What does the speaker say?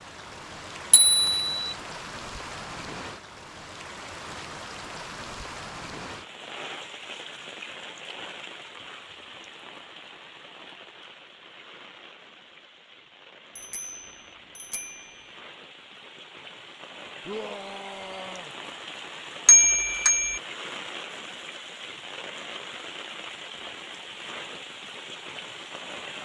(no speech)